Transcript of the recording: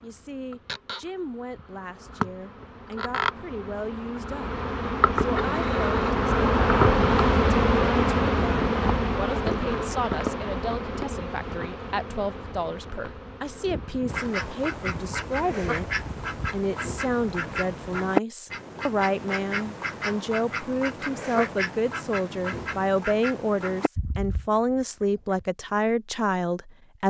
You see, Jim went last year and got pretty well used up, so I felt one of them paid sawdust in a delicatessen factory at $12 per. I see a piece in the paper describing it, and it sounded dreadful nice. All right, man. And Joe proved himself a good soldier by obeying orders and falling asleep like a tired child